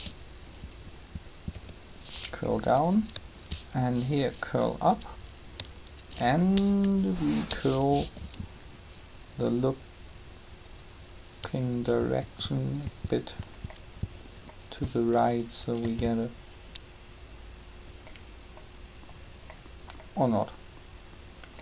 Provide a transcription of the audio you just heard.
curl down, and here curl up, and we curl the looking direction a bit to the right, so we get a, or not.